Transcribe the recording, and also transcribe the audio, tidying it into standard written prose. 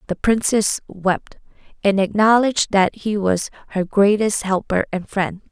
The princess wept and acknowledged that he was her greatest helper and friend.